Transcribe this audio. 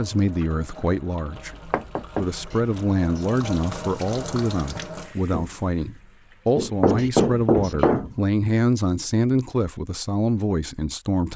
has made the earth quite large, with a spread of land large enough for all to live on, without fighting. Also a mighty spread of water, laying hands on sand and cliff with a solemn voice in storm